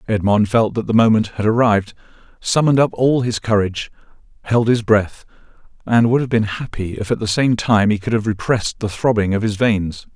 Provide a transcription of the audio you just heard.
Edmond felt that the moment had arrived, summoned up all his courage, held his breath, and would have been happy if at the same time he could have repressed the throbbing of his veins.